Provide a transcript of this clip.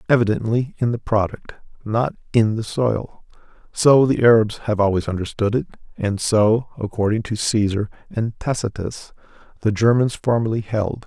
evidently in the product, not in the soil. So the Arabs have always understood it, and so, according to Caesar and Tacitus, the Germans formerly held